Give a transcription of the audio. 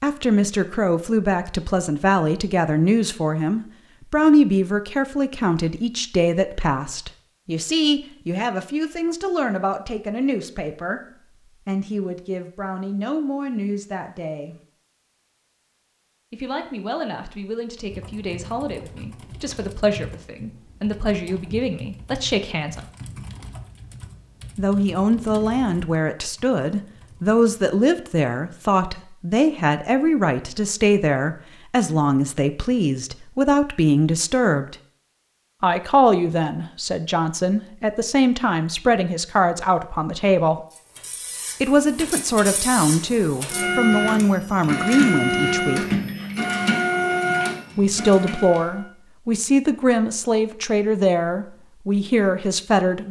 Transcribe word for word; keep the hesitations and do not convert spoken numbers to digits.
After Mister Crow flew back to Pleasant Valley to gather news for him, Brownie Beaver carefully counted each day that passed. "You see, you have a few things to learn about taking a newspaper." And he would give Brownie no more news that day. "If you like me well enough to be willing to take a few days' holiday with me, just for the pleasure of the thing, and the pleasure you'll be giving me, let's shake hands on it." Though he owned the land where it stood, those that lived there thought they had every right to stay there as long as they pleased, without being disturbed. "I call you then," said Johnson, at the same time spreading his cards out upon the table. It was a different sort of town, too, from the one where Farmer Green went each week. "We still deplore. We see the grim slave trader there. We hear his fettered